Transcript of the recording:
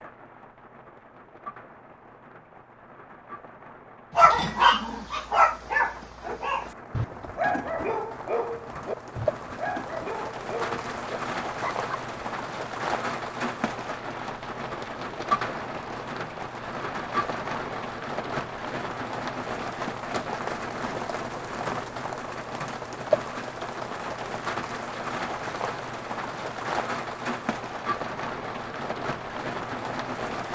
(no speech)